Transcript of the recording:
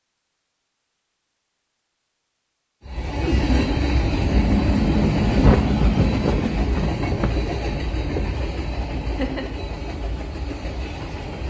(no speech)